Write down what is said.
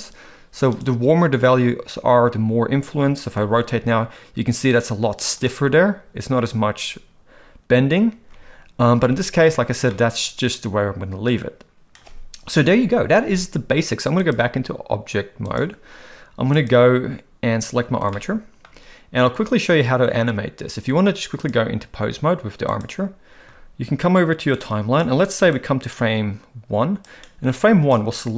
So the warmer the values are, the more influence. If I rotate now, you can see that's a lot stiffer there. It's not as much bending. But in this case, like I said, that's just the way I'm going to leave it. So there you go. That is the basics. I'm going to go back into object mode. I'm going to go and select my armature. And I'll quickly show you how to animate this. If you want to just quickly go into pose mode with the armature, you can come over to your timeline. And let's say we come to frame 1. And in frame 1, we'll select